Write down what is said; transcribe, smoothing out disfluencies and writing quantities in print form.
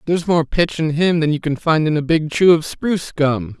There's more pitch in him than you can find in a big chew of spruce gum.